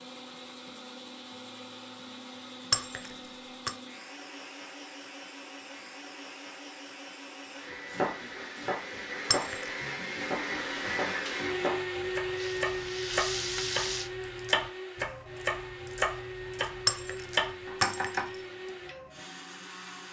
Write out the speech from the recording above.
(no speech)